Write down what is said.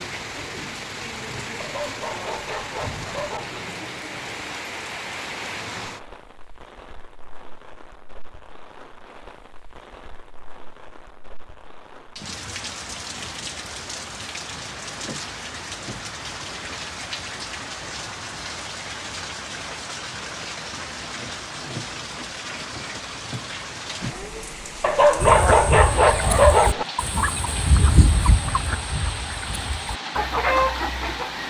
(no speech)